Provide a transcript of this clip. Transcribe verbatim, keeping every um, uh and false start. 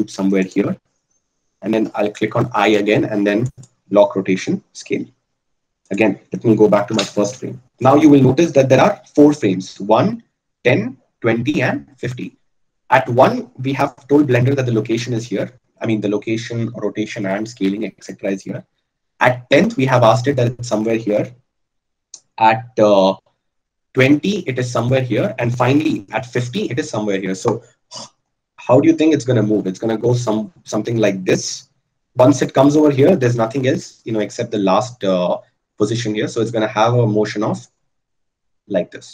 somewhere here. And then I'll click on I again, and then lock rotation scale. Again, let me go back to my first frame. Now you will notice that there are four frames, one, ten, twenty, and fifty. At one, we have told Blender that the location is here. I mean, the location, rotation, and scaling, et cetera is here. At tenth, we have asked it that it's somewhere here. At uh, twenty, it is somewhere here. And finally, at fifty, it is somewhere here. So how do you think it's going to move? It's going to go some something like this. Once it comes over here, there's nothing else, you know, except the last uh, position here. So it's going to have a motion of like this.